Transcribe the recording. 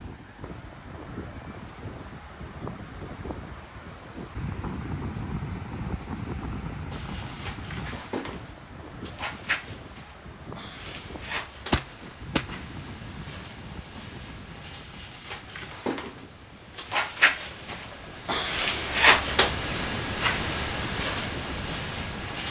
(no speech)